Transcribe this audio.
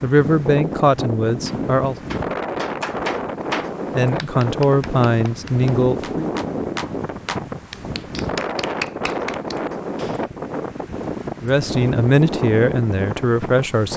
The Riverbank cottonwoods are also and contour pines mingle freely. Resting a minute here and there to refresh ourselves